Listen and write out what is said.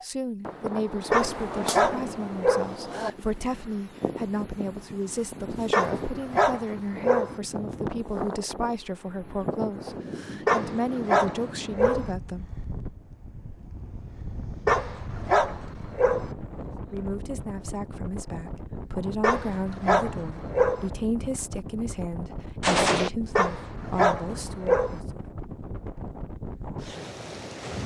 Soon, the neighbors whispered their surprise among themselves, for Tephany had not been able to resist the pleasure of putting a feather in her hair for some of the people who despised her for her poor clothes, and many were the jokes she made about them. He removed his knapsack from his back, put it on the ground near the door, retained his stick in his hand, and seated himself on a low stool.